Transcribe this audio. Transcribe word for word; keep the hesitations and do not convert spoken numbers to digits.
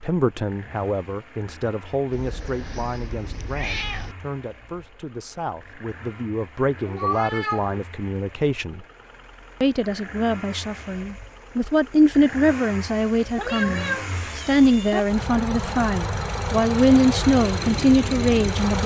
Pemberton, however, instead of holding a straight line against Grant, turned at first to the south with the view of breaking the latter's line of communication. Waited as it were by suffering, with what infinite reverence I await her coming, standing there in front of the fire, while wind and snow continue to rage in the